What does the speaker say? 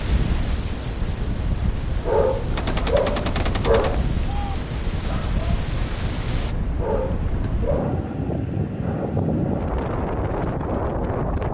(no speech)